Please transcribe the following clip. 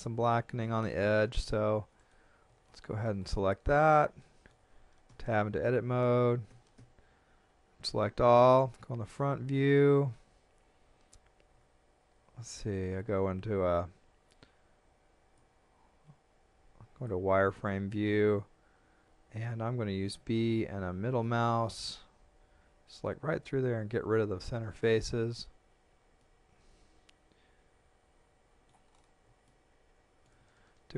some blackening on the edge, so let's go ahead and select that. Tab into edit mode. Select all. Go on the front view. Let's see. I go into wireframe view, and I'm going to use B and a middle mouse. Select right through there and get rid of the center faces.